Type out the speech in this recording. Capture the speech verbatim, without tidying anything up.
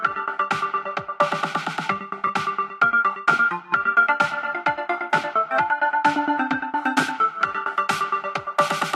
(no speech)